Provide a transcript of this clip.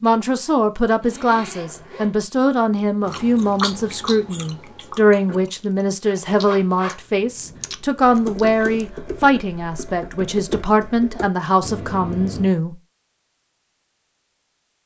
Montresor put up his glasses and bestowed on him a few moments of scrutiny, during which the minister's heavily marked face took on the wary, fighting aspect which his department and the House of Commons knew.